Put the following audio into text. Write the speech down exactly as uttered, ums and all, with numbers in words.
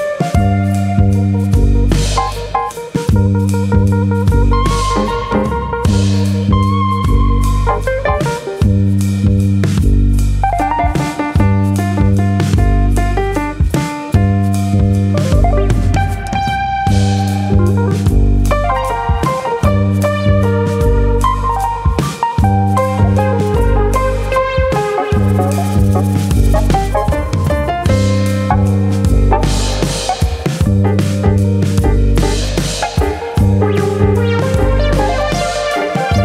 (no speech)